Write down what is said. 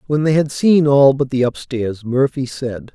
When they had seen all but the upstairs, Murphy said,